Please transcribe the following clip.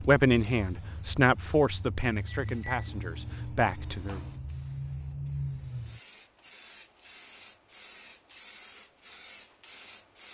Weapon in hand, Snap forced the panic-stricken passengers back to their...